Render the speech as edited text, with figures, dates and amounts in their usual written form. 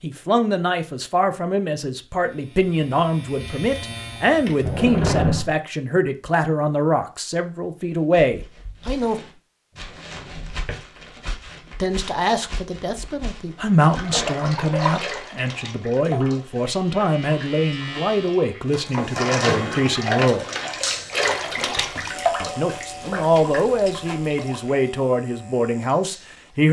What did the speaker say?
He flung the knife as far from him as his partly pinioned arms would permit, and with keen satisfaction heard it clatter on the rocks several feet away. I know. Tends to ask for the death penalty. A mountain storm coming up, answered the boy, who for some time had lain wide awake listening to the ever-increasing roar. Noticing, although, as he made his way toward his boarding house,